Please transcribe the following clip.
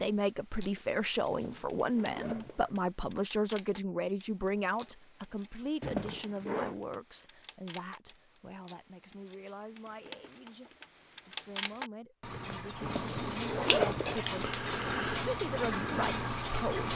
They make a pretty fair showing for one man, but my publishers are getting ready to bring out a complete edition of my works, and that makes me realize my age. For a moment, it became quicker. This is the right pose.